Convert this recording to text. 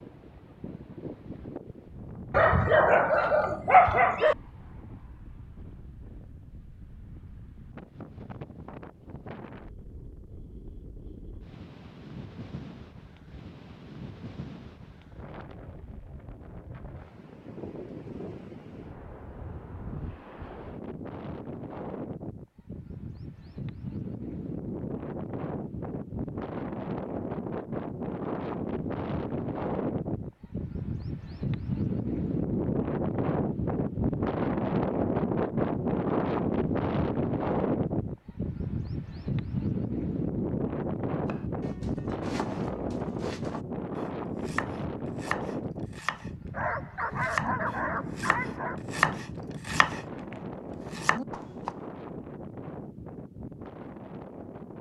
(no speech)